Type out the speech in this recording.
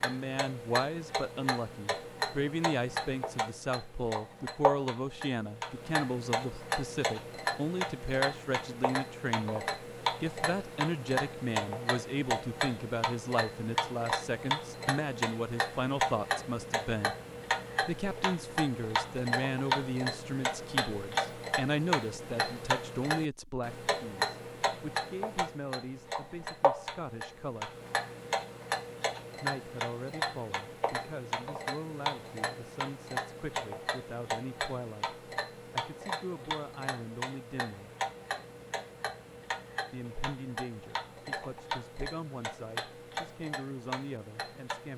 A man wise but unlucky, braving the ice banks of the South Pole, the coral of Oceania, the cannibals of the Pacific, only to perish wretchedly in a train wreck. If that energetic man was able to think about his life in its last seconds, imagine what his final thoughts must have been. The captain's fingers then ran over the instrument's keyboards, and I noticed that he touched only its black keys, which gave his melodies a basically Scottish color. Night had already fallen, because in this low latitude the sun sets quickly, without any twilight. I could see Gueboroa Island only dimly. The impending danger. He clutched his pig on one side, his kangaroos on the other, and scampered